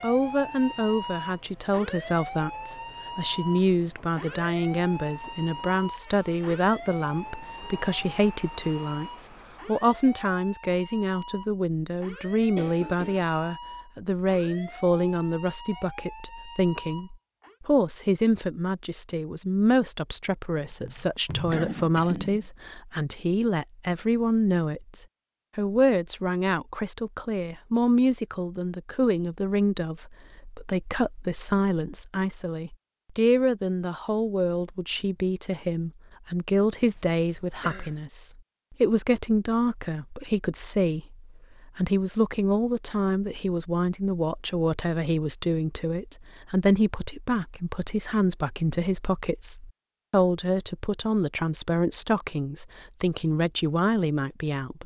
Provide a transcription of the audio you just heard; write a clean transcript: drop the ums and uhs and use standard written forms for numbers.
Over and over had she told herself that, as she mused by the dying embers in a brown study without the lamp because she hated two lights, or oftentimes gazing out of the window dreamily by the hour at the rain falling on the rusty bucket, thinking, of course His Infant Majesty was most obstreperous at such toilet formalities, and he let everyone know it. Her words rang out crystal clear, more musical than the cooing of the ringdove, but they cut the silence icily. Dearer than the whole world would she be to him, and gild his days with happiness. It was getting darker, but he could see, and he was looking all the time that he was winding the watch or whatever he was doing to it, and then he put it back and put his hands back into his pockets. Told her to put on the transparent stockings, thinking Reggie Wiley might be out,